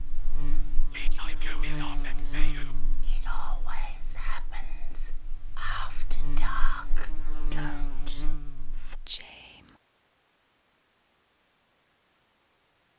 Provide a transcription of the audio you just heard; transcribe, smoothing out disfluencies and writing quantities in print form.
We type you in our FAQ. It always happens after dark. Don't. Shame.